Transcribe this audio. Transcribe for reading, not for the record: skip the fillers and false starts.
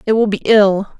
It will be ill.